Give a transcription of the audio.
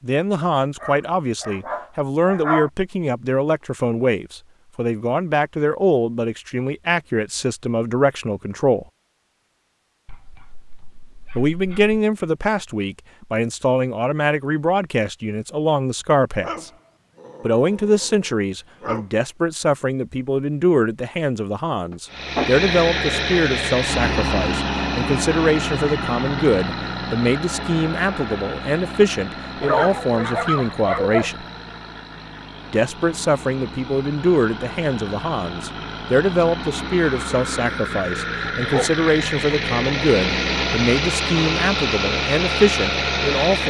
Then the Hans, quite obviously, have learned that we are picking up their electrophone waves, for they've gone back to their old but extremely accurate system of directional control. But we've been getting them for the past week by installing automatic rebroadcast units along the SCAR paths. But owing to the centuries of desperate suffering that people had endured at the hands of the Hans, there developed a spirit of self-sacrifice and consideration for the common good that made the scheme applicable and efficient in all forms of human cooperation. Desperate suffering that people had endured at the hands of the Hans, there developed a spirit of self-sacrifice and consideration for the common good that made the scheme applicable and efficient in all forms